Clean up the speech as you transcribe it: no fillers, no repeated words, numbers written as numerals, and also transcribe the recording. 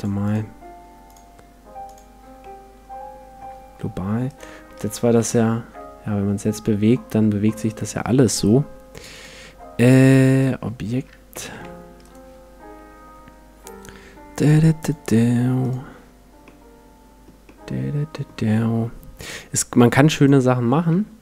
Mal. Global. Jetzt war das ja, wenn man es jetzt bewegt, dann bewegt sich das ja alles so. Objekt. Man kann schöne Sachen machen.